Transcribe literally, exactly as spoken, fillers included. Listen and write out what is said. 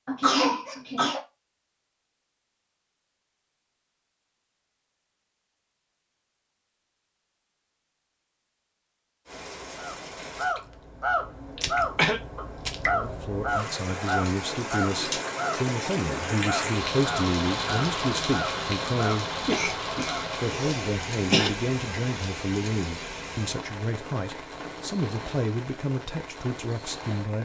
Okay, okay. On the floor outside the zone of sleepiness, till Nathaniel, who was still close to Lulu, rose to his feet and crying, caught hold of her hand and began to drag her from the room. From such a great height, some of the clay would become attached to its rough skin by